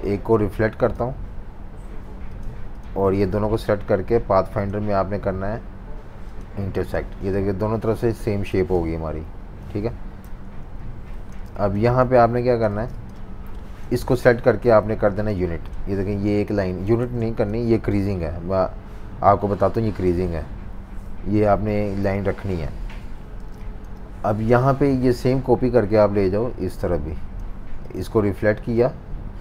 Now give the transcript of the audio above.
एक को रिफ्लेक्ट करता हूँ और ये दोनों को सेलेक्ट करके पाथफाइंडर में आपने करना है इंटरसेक्ट। ये देखिए दोनों तरफ से सेम शेप होगी हमारी, ठीक है। अब यहाँ पे आपने क्या करना है, इसको सेलेक्ट करके आपने कर देना यूनिट। ये देखें ये एक लाइन यूनिट नहीं करनी, ये क्रीजिंग है, मैं आपको बताता हूँ ये क्रीजिंग है, ये आपने लाइन रखनी है। अब यहाँ पे ये सेम कॉपी करके आप ले जाओ इस तरफ भी, इसको रिफ्लेक्ट किया